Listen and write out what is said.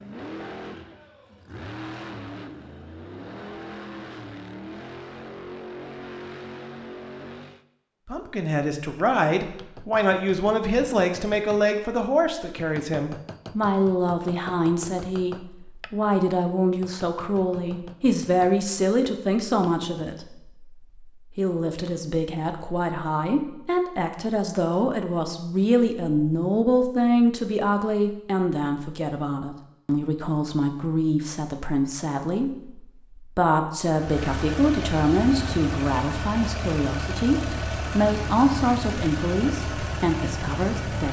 Pumpkinhead is to ride. Why not use one of his legs to make a leg for the horse that carries him? My lovely hind, said he, why did I wound you so cruelly? He's very silly to think so much of it. He lifted his big head quite high and acted as though it was really a noble thing to be ugly and then forget about it. Only recalls my grief, said the prince sadly. But Becafico, determined to gratify his curiosity, made all sorts of inquiries and discovered that